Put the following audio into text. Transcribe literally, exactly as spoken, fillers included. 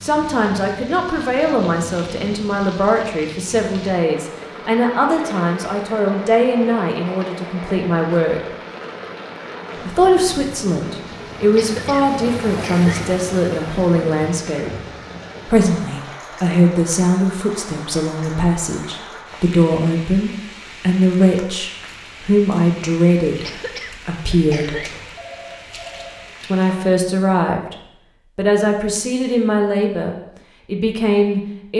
Sometimes I could not prevail on myself to enter my laboratory for several days, and at other times I toiled day and night in order to complete my work. I thought of Switzerland. It was far different from this desolate and appalling landscape. Presently, I heard the sound of footsteps along the passage. The door opened, and the wretch, whom I dreaded, appeared. When I first arrived, but as I proceeded in my labour, it became